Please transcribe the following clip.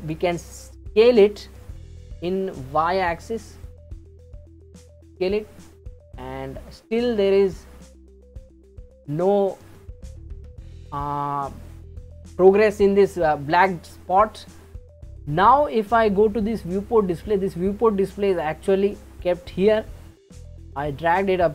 we can scale it in y-axis, scale it, and still there is no progress in this black spot. Now if I go to this viewport display, this viewport display is actually kept here. I dragged it up